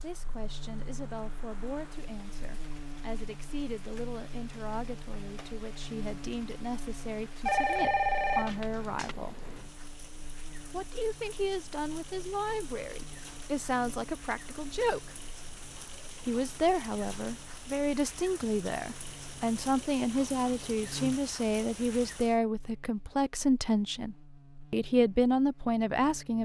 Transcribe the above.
This question Isabel forbore to answer, as it exceeded the little interrogatory to which she had deemed it necessary to submit on her arrival. "What do you think he has done with his library? It sounds like a practical joke." He was there, however, very distinctly there, and something in his attitude seemed to say that he was there with a complex intention. He had been on the point of asking